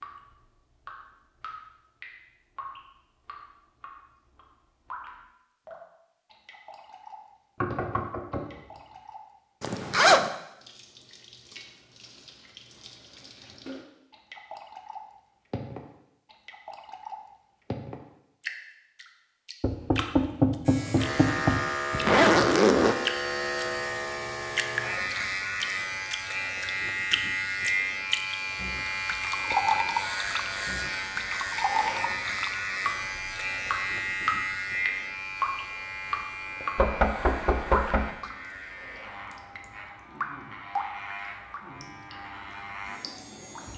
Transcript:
(no speech)